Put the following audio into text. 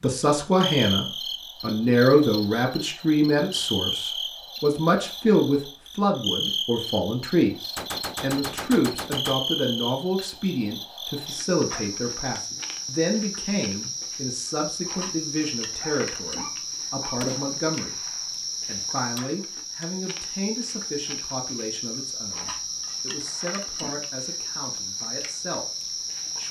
The Susquehanna, a narrow though rapid stream at its source, was much filled with floodwood or fallen trees, and the troops adopted a novel expedient to facilitate their passage. Then became, in a subsequent division of territory, a part of Montgomery, and finally, having obtained a sufficient population of its own, it was set apart as a county by itself,